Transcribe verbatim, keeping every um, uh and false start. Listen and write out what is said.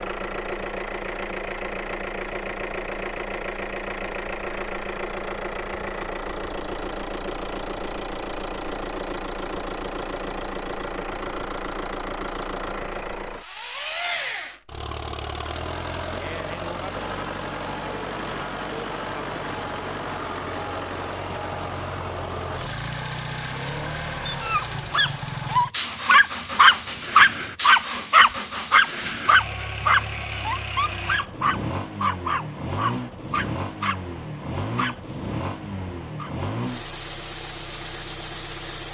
(no speech)